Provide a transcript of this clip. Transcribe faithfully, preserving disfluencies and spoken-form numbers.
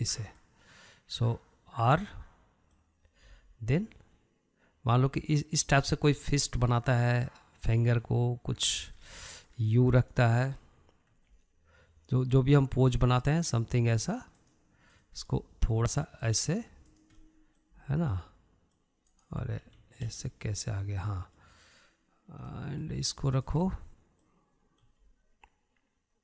इसे। सो are then मान लो कि इस इस टाइप से कोई फिस्ट बनाता है, फिंगर को कुछ यू रखता है, जो जो भी हम पोज बनाते हैं समथिंग ऐसा, इसको थोड़ा सा ऐसे, है ना, अरे ऐसे कैसे आ गया, हाँ, एंड इसको रखो